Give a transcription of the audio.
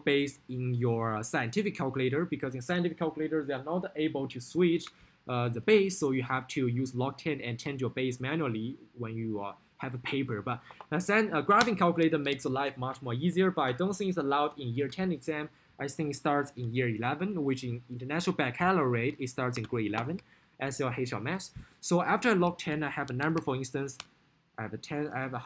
based in your scientific calculator, because in scientific calculators they are not able to switch the base, so you have to use log 10 and change your base manually when you have a paper. But graphing calculator makes life much more easier, but I don't think it's allowed in year 10 exam. I think it starts in year 11, which in International Baccalaureate, it starts in grade 11, SL HR Maths. So after I log 10, I have a number, for instance, I have 10, I have